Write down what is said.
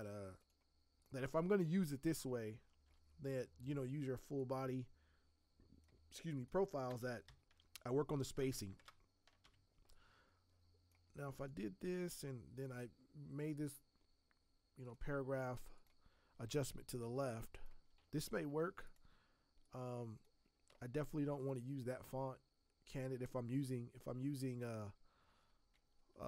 that if I'm going to use it this way, that, you know, use your full body, profiles, that I work on the spacing. Now, if I did this and then I made this, you know, paragraph adjustment to the left, this may work. I definitely don't want to use that font, Candid, if I'm using